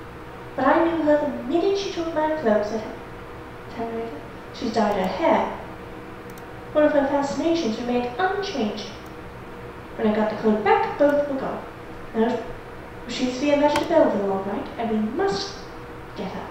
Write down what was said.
But I knew her the minute she took my clothes, said Henrietta. She's dyed her hair. One of her fascinations remained unchanged. When I got the coat back, both were gone. Now, she's to be invited to Belleville, all right, and we must get her.